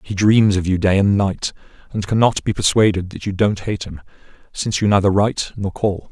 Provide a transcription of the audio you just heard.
He dreams of you day and night, and cannot be persuaded that you don't hate him, since you neither write nor call.